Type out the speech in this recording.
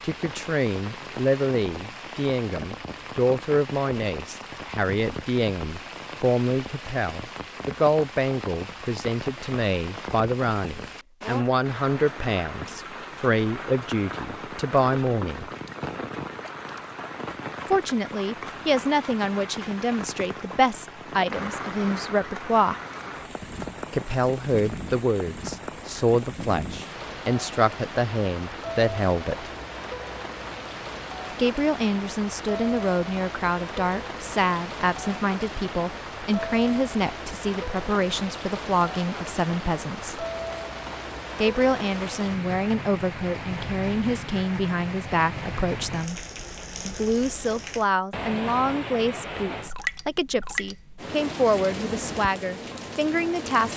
to Katrine Leveille D'Enghien, daughter of my niece, Harriet D'Enghien, formerly Capel, the gold bangle presented to me by the Rani, and £100 free of duty, to buy mourning. Fortunately, he has nothing on which he can demonstrate the best items of his repertoire. Capel heard the words, saw the flash, and struck at the hand that held it. Gabriel Andersen stood in the road near a crowd of dark, sad, absent-minded people, and craned his neck to see the preparations for the flogging of 7 peasants. Gabriel Andersen, wearing an overcoat and carrying his cane behind his back, approached them. Blue silk blouse and long lace boots, like a gypsy, came forward with a swagger, fingering the tassel